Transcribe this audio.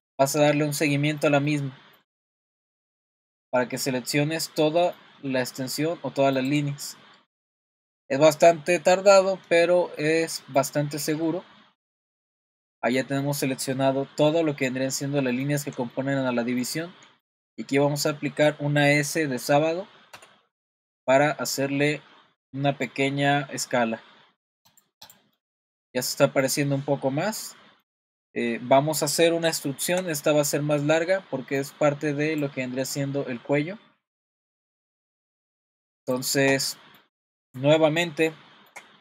vas a darle un seguimiento a la misma para que selecciones toda la extensión o todas las líneas. Es bastante tardado, pero es bastante seguro. Allá tenemos seleccionado todo lo que vendrían siendo las líneas que componen a la división. Y aquí vamos a aplicar una S de sábado para hacerle una pequeña escala. Ya se está apareciendo un poco más. Vamos a hacer una instrucción. Esta va a ser más larga porque es parte de lo que vendría siendo el cuello. Entonces, nuevamente